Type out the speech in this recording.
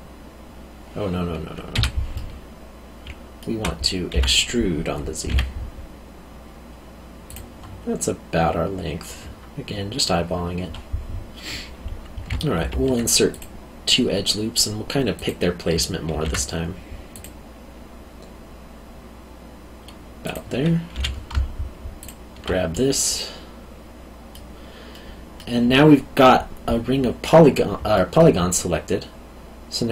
Oh, no. We want to extrude on the Z. That's about our length. Again, just eyeballing it. Alright, we'll insert 2 edge loops and we'll kind of pick their placement more this time. About there. Grab this. And now we've got a ring of polygon selected.